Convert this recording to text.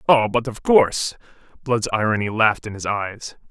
Oh, but of course. Blood's irony laughed in his eyes.